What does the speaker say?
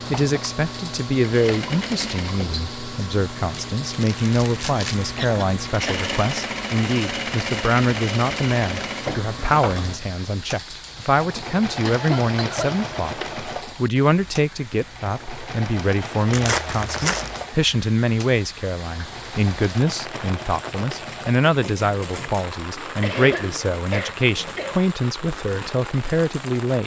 "It is expected to be a very interesting meeting," observed Constance, making no reply to Miss Caroline's special request. "Indeed, Mr Brownrigg is not the man to have power in his hands unchecked. If I were to come to you every morning at 7 o'clock, would you undertake to get up and be ready for me?" asked Constance. "Deficient in many ways, Caroline; in goodness, in thoughtfulness, and in other desirable qualities, and greatly so in education." Acquaintance with her till comparatively late